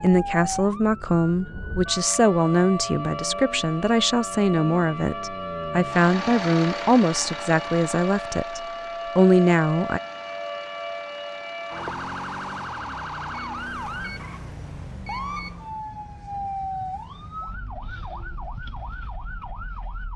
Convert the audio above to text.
in the castle of Maucombe, which is so well known to you by description that I shall say no more of it. I found my room almost exactly as I left it, only now